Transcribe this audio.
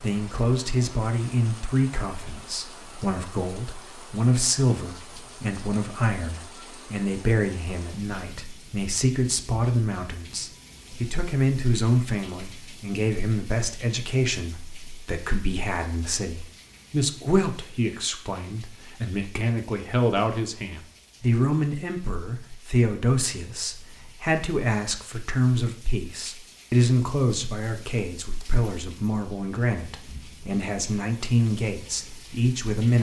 They enclosed his body in 3 coffins, one of gold, one of silver, and one of iron, and they buried him at night in a secret spot in the mountains. He took him into his own family and gave him the best education that could be had in the city. "Miss Gwilt," he explained, and mechanically held out his hand. The Roman Emperor Theodosius had to ask for terms of peace. It is enclosed by arcades with pillars of marble and granite, and has 19 gates, each with a minimum